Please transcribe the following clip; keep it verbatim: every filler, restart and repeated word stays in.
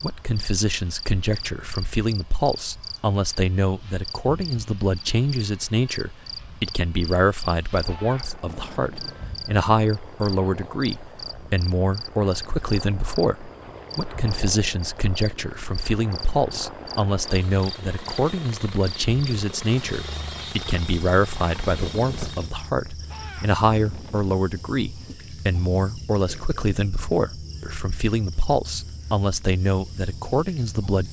What can physicians conjecture from feeling the pulse, unless they know that according as the blood changes its nature, it can be rarefied by the warmth of the heart, in a higher or lower degree, and more or less quickly than before? What can physicians conjecture from feeling the pulse, unless they know that according as the blood changes its nature, it can be rarefied by the warmth of the heart, in a higher or lower degree, and more or less quickly than before? From feeling the pulse, unless they know that according as the blood